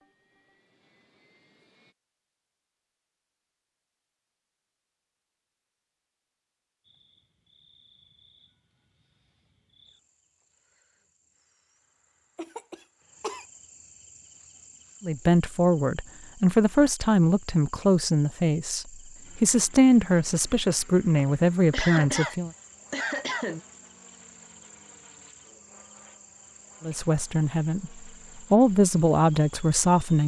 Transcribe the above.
They bent forward, and for the first time looked him close in the face. He sustained her suspicious scrutiny with every appearance of feeling this western heaven. All visible objects were softening